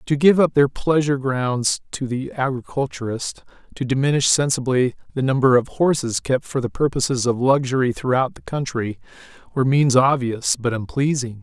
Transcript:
to give up their pleasure grounds to the agriculturist, to diminish sensibly the number of horses kept for the purposes of luxury throughout the country, were means obvious but unpleasing.